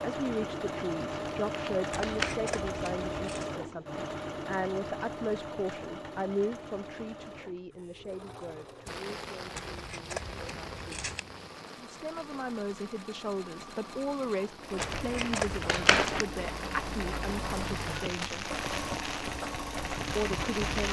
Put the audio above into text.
As we reached the trees, Jock showed unmistakable signs of interest in something, and with the utmost caution, I moved from tree to tree in the shady grove to reassurance the stem of my Mimosa hid the shoulders, but all the rest was plainly visible as I stood there, utterly unconscious of danger. Before the kiddie came